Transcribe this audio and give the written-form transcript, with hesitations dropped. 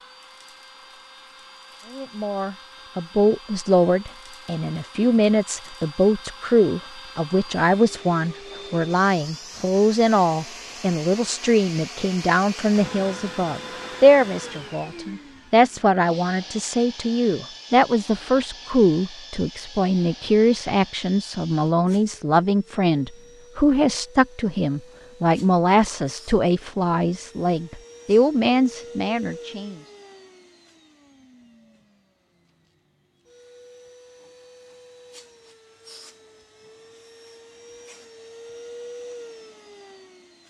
A minute more, a boat was lowered, and in a few minutes the boat's crew, of which I was one, were lying, clothes and all, in a little stream that came down from the hills above. There, Mr. Walton, that's what I wanted to say to you. That was the first clue to explain the curious actions of Maloney's loving friend, who has stuck to him like molasses to a fly's leg. The old man's manner changed.